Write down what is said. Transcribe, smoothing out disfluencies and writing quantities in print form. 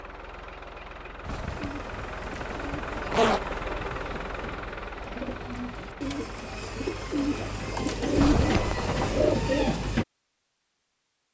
(no speech)